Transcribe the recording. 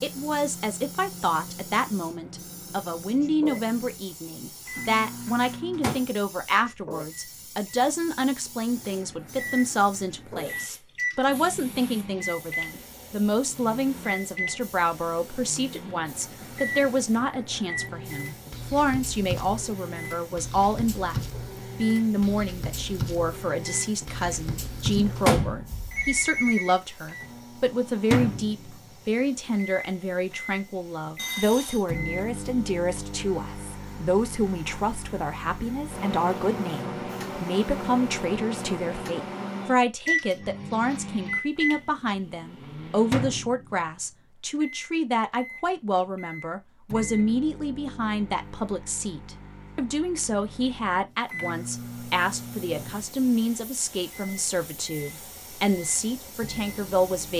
It was as if I thought at that moment of a windy November evening that, when I came to think it over afterwards, a dozen unexplained things would fit themselves into place. But I wasn't thinking things over then. The most loving friends of Mr. Browborough perceived at once that there was not a chance for him. Florence, you may also remember, was all in black, being the mourning that she wore for a deceased cousin, Jean Hurlburt. He certainly loved her, but with a very deep, very tender, and very tranquil love. Those who are nearest and dearest to us, those whom we trust with our happiness and our good name, may become traitors to their fate. For I take it that Florence came creeping up behind them, over the short grass, to a tree that I quite well remember was immediately behind that public seat. Of doing so, he had at once asked for the accustomed means of escape from his servitude, and the seat for Tankerville was vacant.